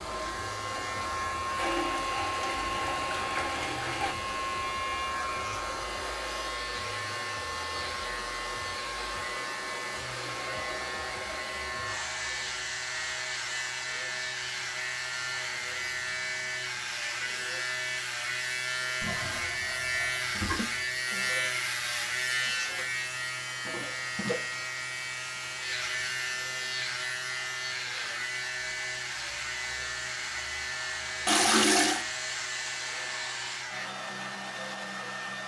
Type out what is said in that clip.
(no speech)